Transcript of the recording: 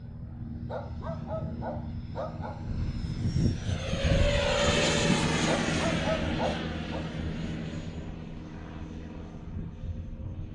(no speech)